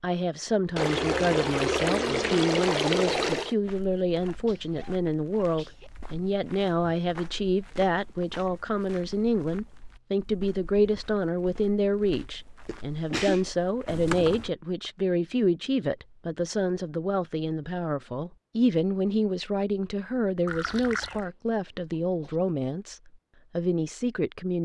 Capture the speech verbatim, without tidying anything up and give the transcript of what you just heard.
I have sometimes regarded myself as being one of the most peculiarly unfortunate men in the world, and yet now I have achieved that which all commoners in England think to be the greatest honor within their reach, and have done so at an age at which very few achieve it, but the sons of the wealthy and the powerful. Even when he was writing to her, there was no spark left of the old romance, of any secret communication